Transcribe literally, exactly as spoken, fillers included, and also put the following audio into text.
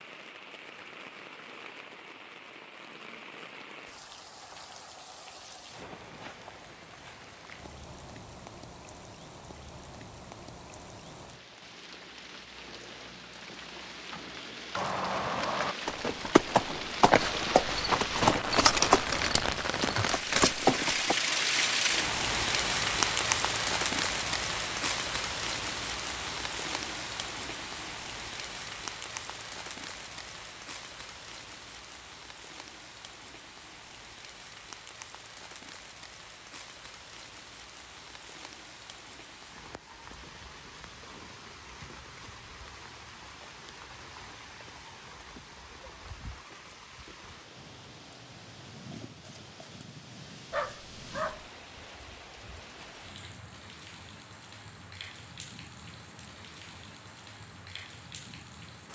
(no speech)